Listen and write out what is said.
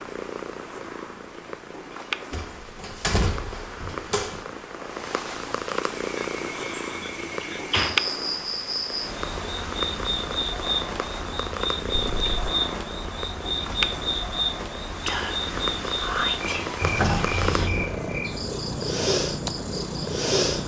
(no speech)